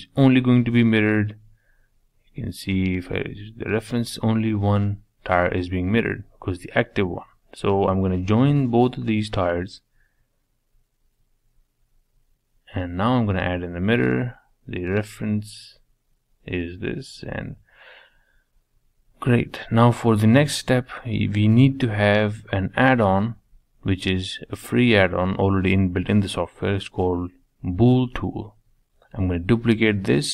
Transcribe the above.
only going to be mirrored. You can see if I use the reference, only one tire is being mirrored because the active one. So I'm going to join both of these tires, and now I'm going to add in the mirror. The reference is this, and great. Now for the next step, we need to have an add-on, which is a free add-on already inbuilt in the software. It's called Bool Tool. I'm going to duplicate this